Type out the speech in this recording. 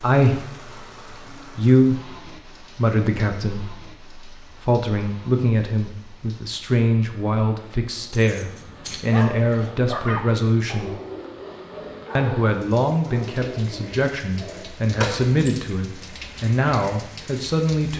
"You," muttered the captain, faltering, looking at him with a strange, wild, fixed stare, and an air of desperate resolution. A man who had long been kept in subjection, and had submitted to it, and now had suddenly